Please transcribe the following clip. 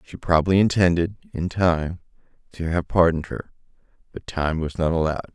She probably intended, in time, to have pardoned her, but time was not allowed.